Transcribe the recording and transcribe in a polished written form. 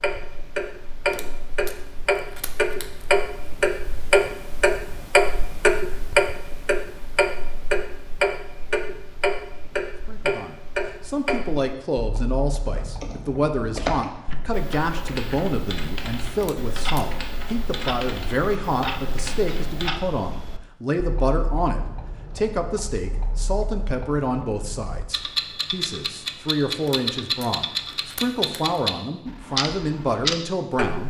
Some people like cloves and allspice. If the weather is hot, cut a gash to the bone of the meat and fill it with salt. Heat the platter very hot that the steak is to be put on. Lay the butter on it. Take up the steak, salt and pepper it on both sides. Pieces 3 or 4 inches broad. Sprinkle flour on them, fry them in butter until brown,